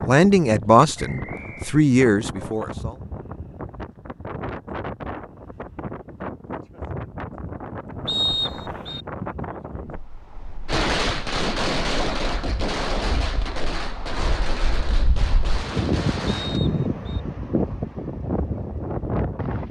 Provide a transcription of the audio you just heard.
Landing at Boston 3 years before assault.